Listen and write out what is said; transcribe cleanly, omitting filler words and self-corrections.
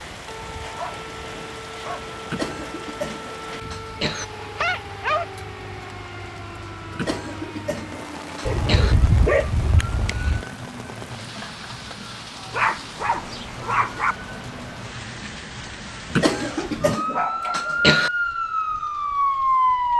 (no speech)